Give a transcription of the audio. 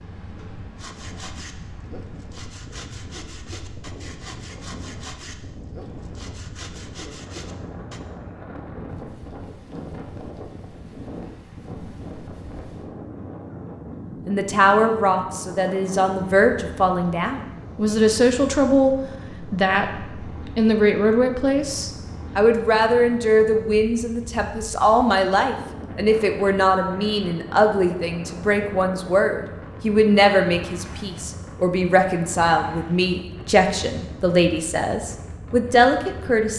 And the tower rocks so that it is on the verge of falling down. Was it a social trouble that in the Great Roadway Place? I would rather endure the winds and the tempests all my life, and if it were not a mean and ugly thing to break one's word, he would never make his peace or be reconciled with me. Objection, the lady says. With delicate courtesy,